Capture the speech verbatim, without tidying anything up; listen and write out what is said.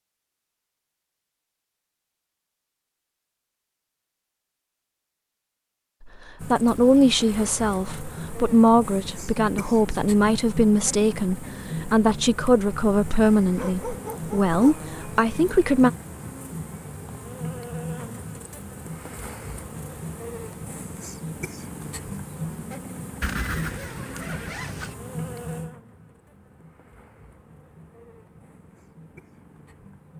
that not only she herself, but Margaret began to hope that he might have been mistaken, and that she could recover permanently. Well, I think we could ma-